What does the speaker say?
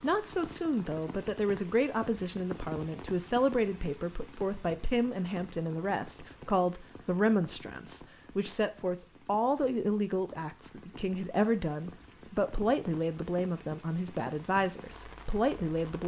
Not so soon, though, but that there was great opposition in the Parliament to a celebrated paper put forth by Pym and Hampden and the rest, called the Remonstrance, which set forth all the illegal acts that the King had ever done, but politely laid the blame of them on his bad advisers.